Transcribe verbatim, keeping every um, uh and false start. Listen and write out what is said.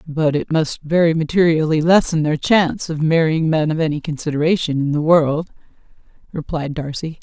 but it must very materially lessen their chance of marrying men of any consideration in the world," replied Darcy.